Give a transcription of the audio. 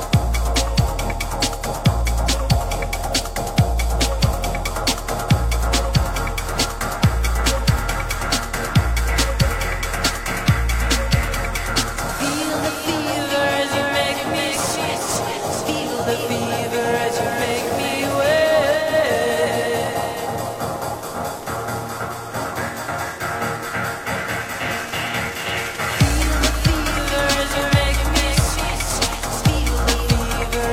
(no speech)